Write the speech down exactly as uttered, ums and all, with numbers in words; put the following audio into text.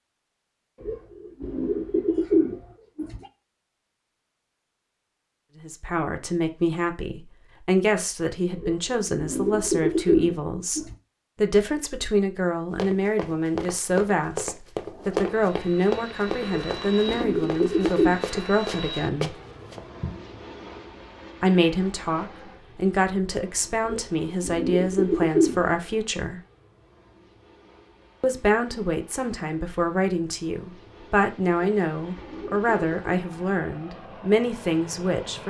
His power to make me happy, and guessed that he had been chosen as the lesser of two evils. The difference between a girl and a married woman is so vast that the girl can no more comprehend it than the married woman can go back to girlhood again. I made him talk and got him to expound to me his ideas and plans for our future. I was bound to wait some time before writing to you, but now I know, or rather I have learned, many things which, for